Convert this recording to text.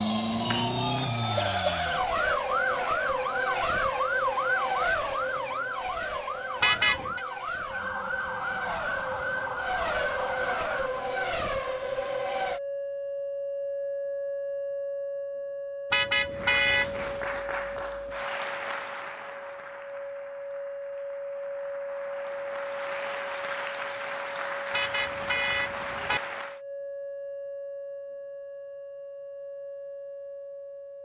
(no speech)